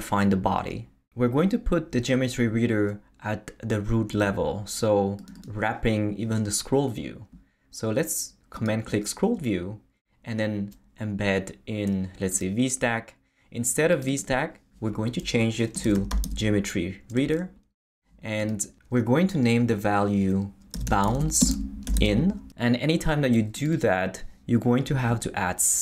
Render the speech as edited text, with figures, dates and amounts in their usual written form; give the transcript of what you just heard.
find the body. We're going to put the geometry reader at the root level, so wrapping even the scroll view. So let's command click scroll view and then embed in, let's say, VStack. Instead of VStack, we're going to change it to geometry reader, and we're going to name the value bounds in. And anytime that you do that, you're going to have to add